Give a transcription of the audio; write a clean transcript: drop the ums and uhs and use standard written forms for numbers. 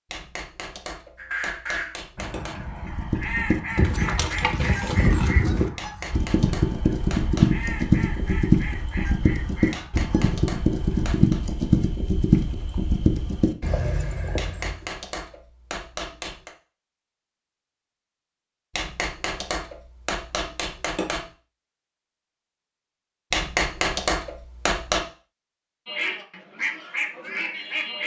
(no speech)